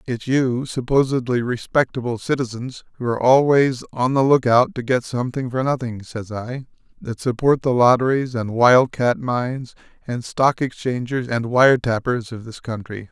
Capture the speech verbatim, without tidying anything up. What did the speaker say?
It's you, supposedly respectable citizens, who are always on the lookout to get something for nothing, says I, that support the lotteries and wildcat mines and stock exchangers and wiretappers of this country.